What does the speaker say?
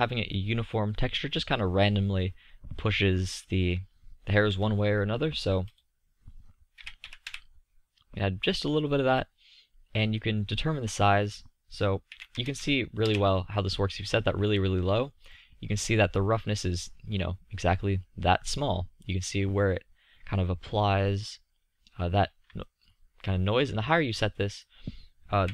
having a uniform texture just kind of randomly pushes the hairs one way or another. So we add just a little bit of that, and you can determine the size. So you can see really well how this works. If you set that really, really low, you can see that the roughness is, exactly that small. You can see where it kind of applies that kind of noise. And the higher you set this,